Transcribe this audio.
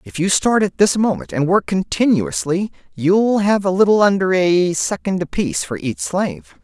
If you start at this moment and work continuously, you'll have a little under a second apiece for each slave.